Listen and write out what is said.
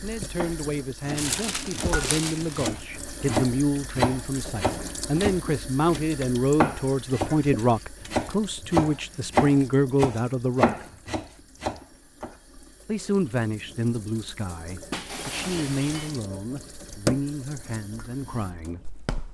Ned turned to wave his hand just before a bend in the gulch hid the mule train from sight, and then Chris mounted and rode towards the pointed rock, close to which the spring gurgled out of the rock. They soon vanished in the blue sky, but she remained alone, wringing her hands and crying.